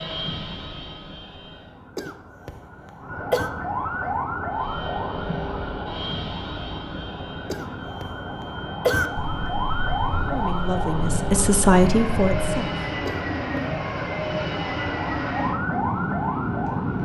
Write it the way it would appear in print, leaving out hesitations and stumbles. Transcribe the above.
Loveliness is society for itself.